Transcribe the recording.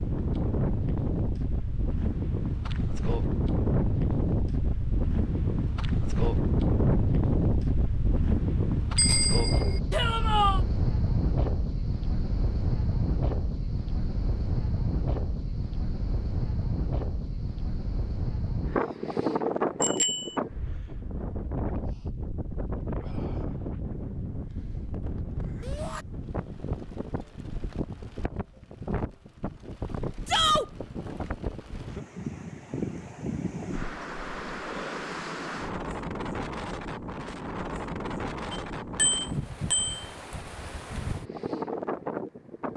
Let's go. Let's go. Let's go. Kill them all!